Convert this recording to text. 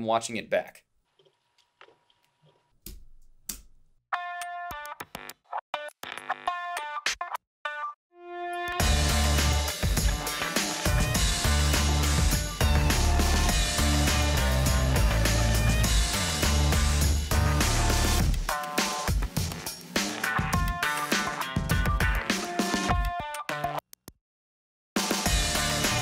watching it back.